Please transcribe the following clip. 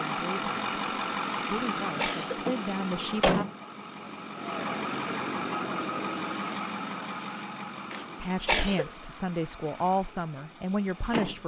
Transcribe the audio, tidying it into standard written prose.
Really, really hard. Like slid down the sheep patched pants to Sunday school all summer, and when you're punished for